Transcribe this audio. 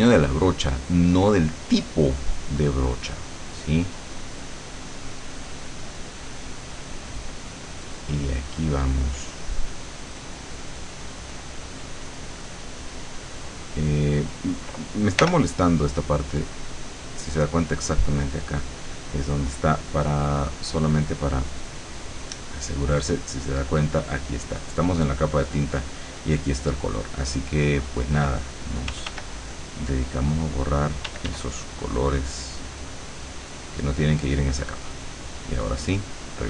de la brocha, no del tipo de brocha, ¿sí? Y aquí vamos. Me está molestando esta parte. Si se da cuenta, exactamente acá es donde está, solamente para asegurarse. Si se da cuenta, aquí está. Estamos en la capa de tinta y aquí está el color. Así que pues nada, nos dedicamos a borrar esos colores que no tienen que ir en esa capa. Y ahora sí,